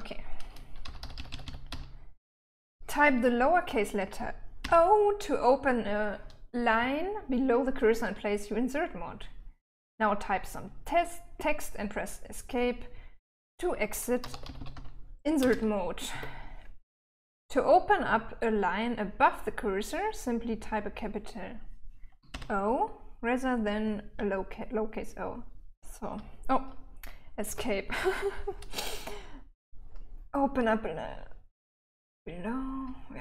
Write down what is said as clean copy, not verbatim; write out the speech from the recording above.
Okay. Type the lowercase letter O to open a line below the cursor and place your insert mode. Now type some text and press escape to exit insert mode. To open up a line above the cursor, simply type a capital O rather than a lowercase o. So, escape. Open up a line below.